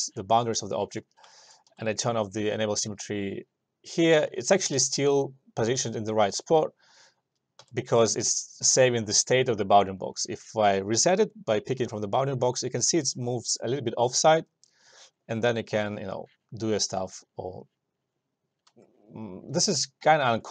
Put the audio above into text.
the boundaries of the object, and I turn off the enable symmetry here, it's actually still positioned in the right spot because it's saving the state of the bounding box. If I reset it by picking from the bounding box, you can see it moves a little bit offside, and then you can, do your stuff. Or this is kind of